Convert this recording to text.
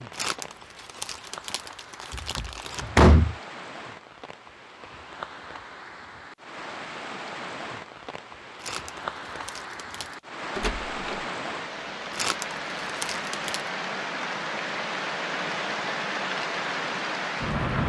(no speech)